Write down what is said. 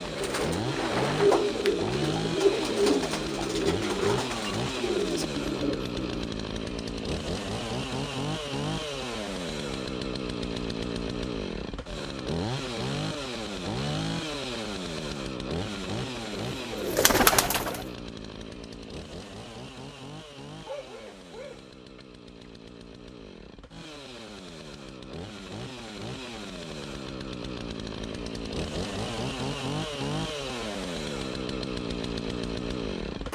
(no speech)